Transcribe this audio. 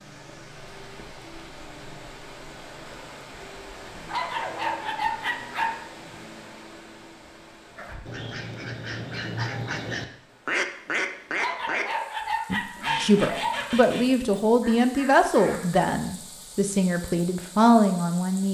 Hubert. But leave to hold the empty vessel, then, the singer pleaded, falling on one knee.